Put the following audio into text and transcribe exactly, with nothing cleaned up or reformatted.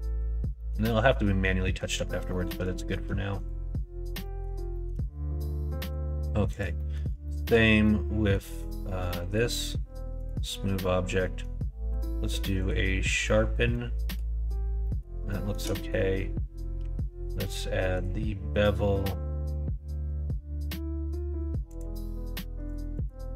And it'll have to be manually touched up afterwards, but it's good for now. Okay, same with uh, this smooth object. Let's do a sharpen. That looks okay. Let's add the bevel.